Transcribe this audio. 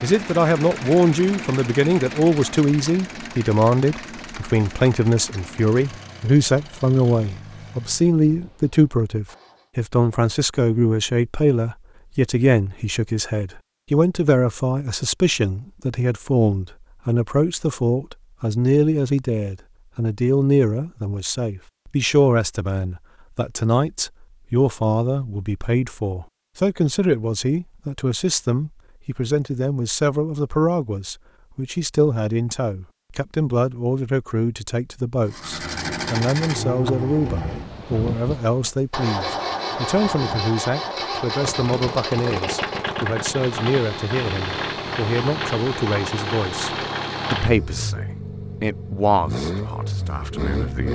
"Is it that I have not warned you from the beginning that all was too easy?" he demanded, between plaintiveness and fury. Cahusac flung away, obscenely vituperative. If Don Francisco grew a shade paler, yet again he shook his head. He went to verify a suspicion that he had formed, and approached the fort as nearly as he dared, and a deal nearer than was safe. "Be sure, Esteban, that tonight your father will be paid for." So considerate was he, that to assist them, he presented them with several of the piraguas, which he still had in tow. Captain Blood ordered her crew to take to the boats, and land themselves at Aruba, or wherever else they pleased. He turned from the Cahusac to address the mob of buccaneers, who had surged nearer to hear him, for he had not troubled to raise his voice. "The papers say it was the hottest afternoon of the year.